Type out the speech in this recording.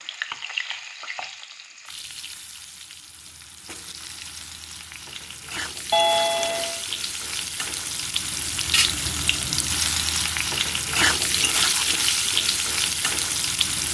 (no speech)